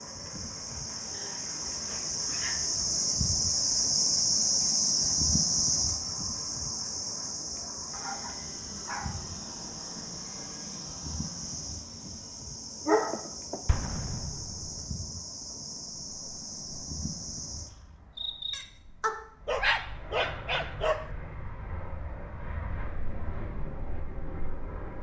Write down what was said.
(no speech)